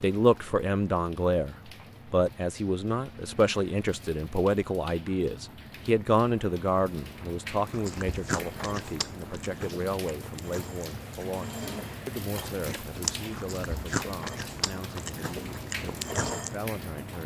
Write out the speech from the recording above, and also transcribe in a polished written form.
They looked for M. Danglars, but as he was not especially interested in poetical ideas, he had gone into the garden and was talking with Major Calafanti on the projected railway from Leghorn to Boulogne. The Morcerf had received a letter from France announcing his leave. Valentine turned